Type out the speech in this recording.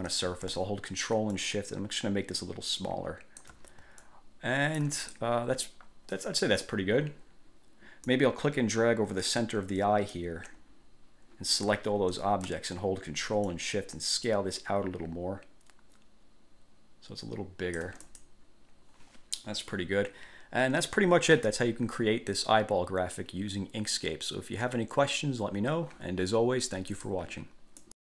on a surface. I'll hold Control and Shift, and I'm just going to make this a little smaller. And I'd say that's pretty good. Maybe I'll click and drag over the center of the eye here and select all those objects and hold Control and Shift and scale this out a little more. So it's a little bigger. That's pretty good. And that's pretty much it. That's how you can create this eyeball graphic using Inkscape. So if you have any questions, let me know. And as always, thank you for watching.